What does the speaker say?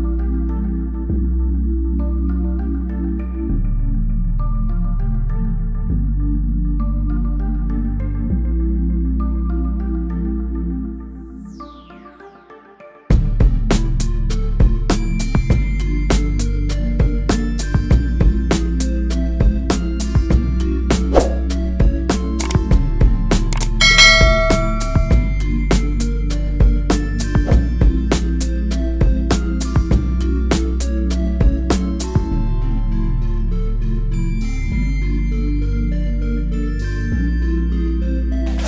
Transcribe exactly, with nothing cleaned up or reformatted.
(no speech)